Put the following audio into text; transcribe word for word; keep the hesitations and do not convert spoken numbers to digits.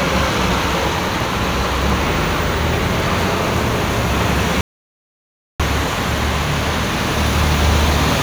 (no speech)